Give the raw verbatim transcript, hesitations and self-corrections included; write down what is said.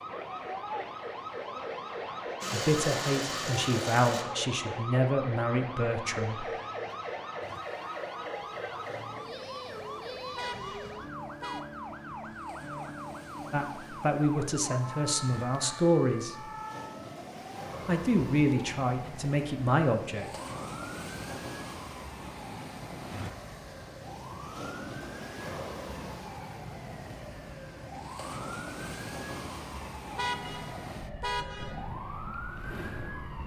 In bitter hate, and she vowed she should never marry Bertram. That, that we were to send her some of our stories. I do really try to make it my object.